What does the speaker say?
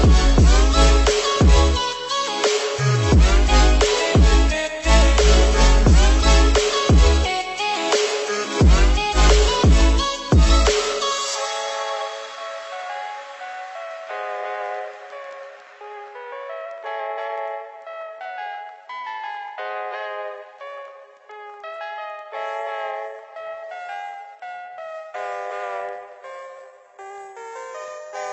(no speech)